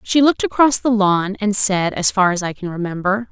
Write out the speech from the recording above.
She looked across the lawn and said, as far as I can remember,